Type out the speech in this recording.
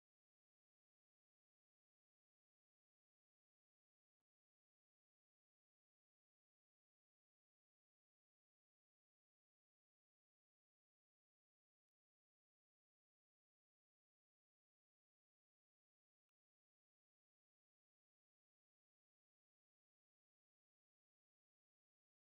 (no speech)